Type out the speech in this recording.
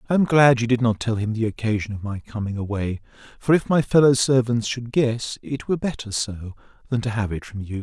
I am glad you did not tell him the occasion of my coming away, for if my fellow servants should guess, it were better so than to have it from you.